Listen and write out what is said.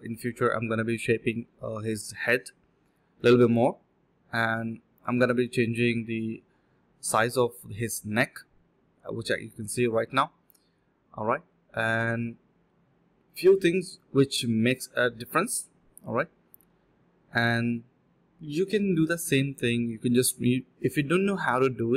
in future I'm going to be shaping his head a little bit more, and I'm going to be changing the size of his neck, which you can see right now. Alright, and few things which makes a difference. Alright, and you can do the same thing. You can just, if you don't know how to do